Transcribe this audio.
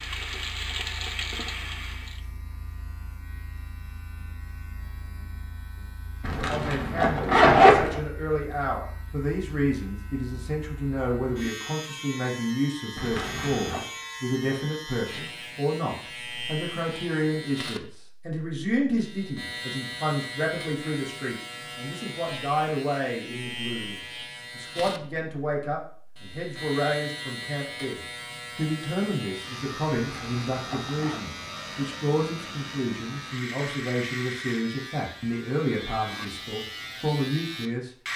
of their candles at such an early hour. For these reasons, it is essential to know whether we are consciously making use of first cause with a definite purpose or not, and the criterion is this. And he resumed his ditty as he plunged rapidly through the streets, and this is what died away in the gloom. The squad began to wake up, and heads were raised from Camp Bed. To determine this is the province of inductive reasoning, which draws its conclusions from the observation of a series of facts. In the earlier part of this book, form a nucleus